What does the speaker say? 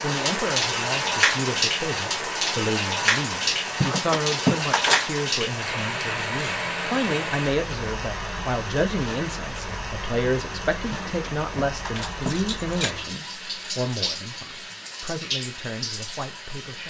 When the emperor had lost his beautiful servant, the Lady Li, he sorrowed so much that tears were in his hands for his wound. Finally, I may observe that while judging the incense, a player is expected to take not less than 3 inhalations, or more than 5. Presently returned with a white paper fan.